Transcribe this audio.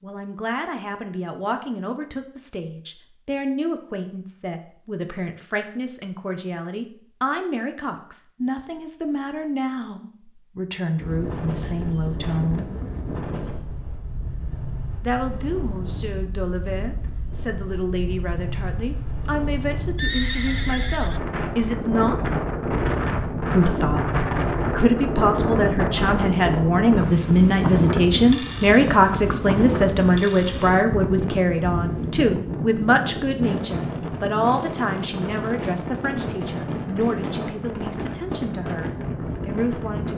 "Well, I'm glad I happened to be out walking and overtook the stage," their new acquaintance said, with apparent frankness and cordiality. "I'm Mary Cox." "Nothing is the matter now," returned Ruth, in the same low tone. "That'll do, Monsieur d'Oliva," said the little lady rather tartly. "I may venture to introduce myself, is it not?" Ruth thought. Could it be possible that her chum had had warning of this midnight visitation? Mary Cox explained the system under which Briarwood was carried on, too, with much good nature, but all the time she never addressed the French teacher, nor did she pay the least attention to her, and Ruth wanted to